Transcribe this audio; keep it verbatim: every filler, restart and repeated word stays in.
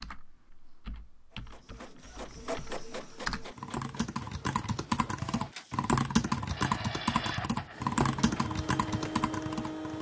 (no speech)